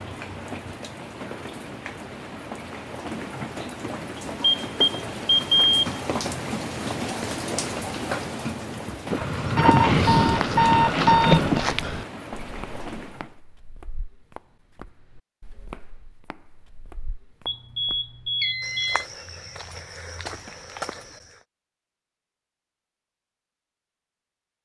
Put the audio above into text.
(no speech)